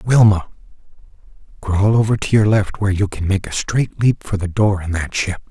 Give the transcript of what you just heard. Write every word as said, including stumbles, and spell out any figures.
Wilma, crawl over to your left where you can make a straight leap for the door in that ship.